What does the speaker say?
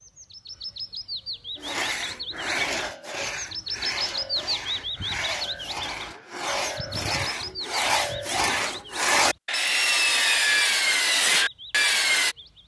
(no speech)